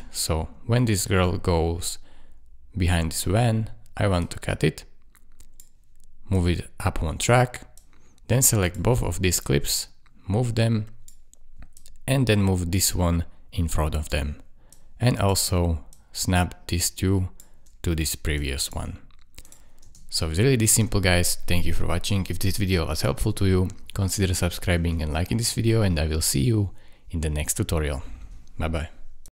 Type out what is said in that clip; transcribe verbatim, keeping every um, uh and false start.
So when this girl goes behind this van, I want to cut it, move it up one track, then select both of these clips, move them, and then move this one in front of them. And also snap these two to this previous one. So it's really this simple, guys. Thank you for watching. If this video was helpful to you, consider subscribing and liking this video, and I will see you in the next tutorial. Bye bye.